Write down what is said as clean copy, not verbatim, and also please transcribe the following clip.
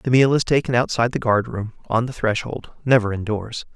The meal is taken outside the guardroom, on the threshold, never indoors.